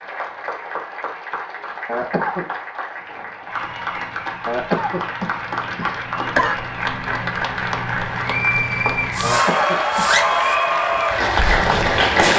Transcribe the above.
(no speech)